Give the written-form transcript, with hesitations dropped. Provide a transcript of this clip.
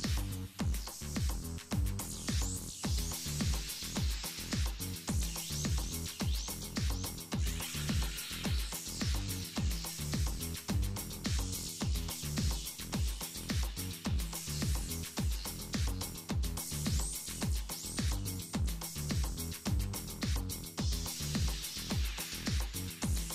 (no speech)